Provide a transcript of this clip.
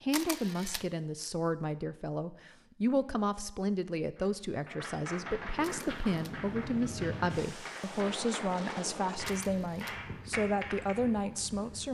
Handle the musket and the sword, my dear fellow. You will come off splendidly at those 2 exercises, but pass the pin over to Monsieur Abbé. The horses run as fast as they might, so that the other knights smote Sir